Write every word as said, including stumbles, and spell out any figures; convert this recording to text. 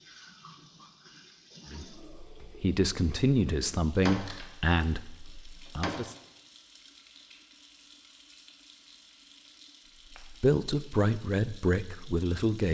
He discontinued his thumping and, after built a bright red brick with little gables.